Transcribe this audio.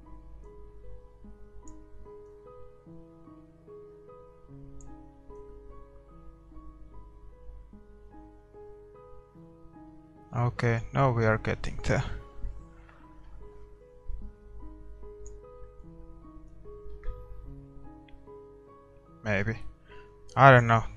Okay, now we are getting there. Maybe. I don't know.